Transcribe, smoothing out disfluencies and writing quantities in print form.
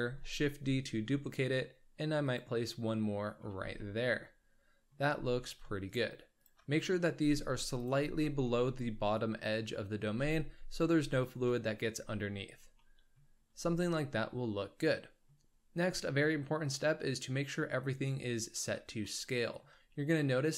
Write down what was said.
Shift D to duplicate it, and I might place one more right there. That looks pretty good. Make sure that these are slightly below the bottom edge of the domain so there's no fluid that gets underneath. Something like that will look good. Next, a very important step is to make sure everything is set to scale. You're going to notice